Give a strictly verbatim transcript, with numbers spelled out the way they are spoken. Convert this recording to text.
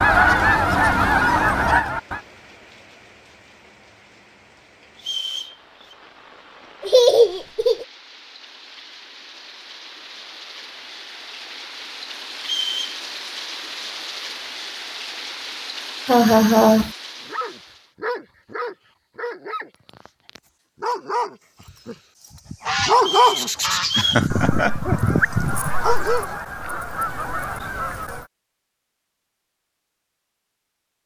Hahaha.